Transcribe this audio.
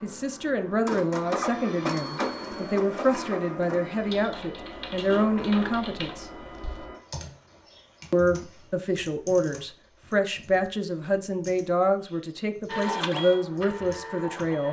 His sister and brother-in-law seconded him, but they were frustrated by their heavy outfit and their own incompetence. Were official orders. Fresh batches of Hudson Bay dogs were to take the places of those worthless for the trail.